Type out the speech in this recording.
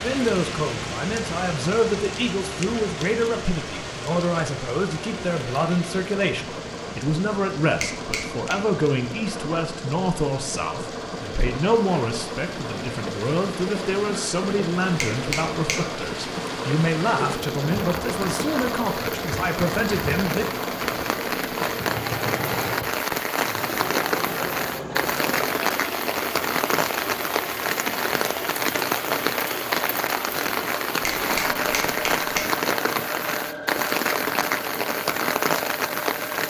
Windows cold climate, I observed that the eagles flew with greater rapidity, in order, I suppose, to keep their blood in circulation. It was never at rest, but forever going east, west, north, or south, and paid no more respect to the different worlds than if they were so many lanterns without reflectors. You may laugh, gentlemen, but this was soon accomplished, as I prevented him